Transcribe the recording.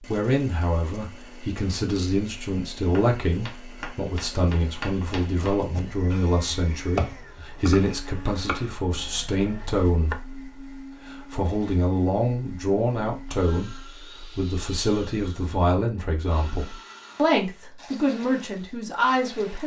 wherein, however, he considers the instrument still lacking, notwithstanding its wonderful development during the last century, is in its capacity for sustained tone, for holding a long, drawn-out tone with the facility of the violin, for example. At length, the good merchant, whose eyes were